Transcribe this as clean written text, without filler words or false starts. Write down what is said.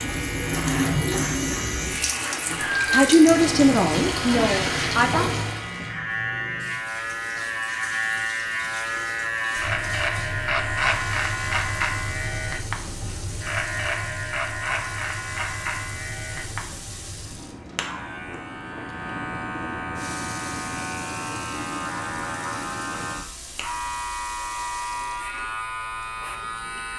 Had you noticed him at all? No. I thought...